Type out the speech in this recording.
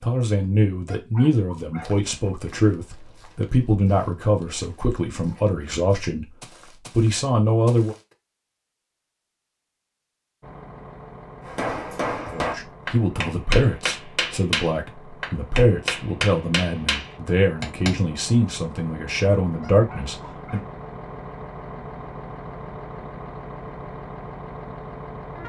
Tarzan knew that neither of them quite spoke the truth, that people do not recover so quickly from utter exhaustion, but he saw no other way. He will tell the parrots, said the black, and the parrots will tell the madman. There, and occasionally seeing something like a shadow in the darkness,